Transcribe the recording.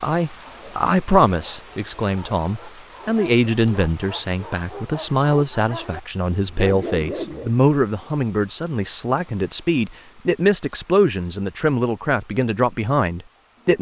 "I promise," exclaimed Tom, and the aged inventor sank back with a smile of satisfaction on his pale face. The motor of the Humming Bird suddenly slackened its speed. It missed explosions, and the trim little craft began to drop behind.